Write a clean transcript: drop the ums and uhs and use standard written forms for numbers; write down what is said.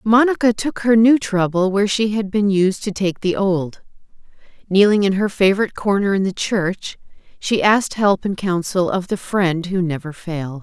Monica took her new trouble where she had been used to take the old. Kneeling in her favorite corner in the church, she asked help and counsel of the friend who never failed.